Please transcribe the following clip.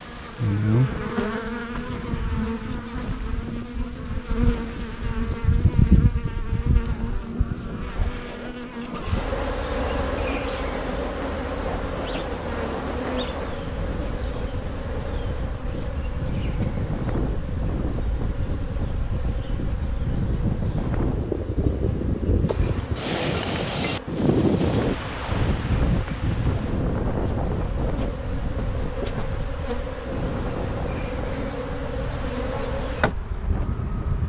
Mhm.